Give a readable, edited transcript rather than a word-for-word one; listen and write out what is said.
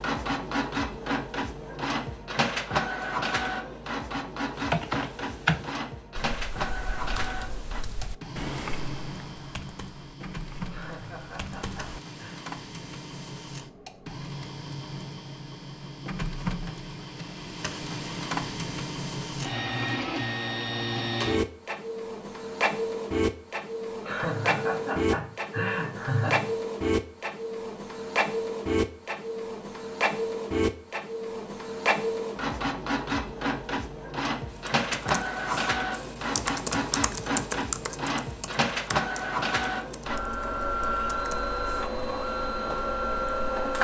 (no speech)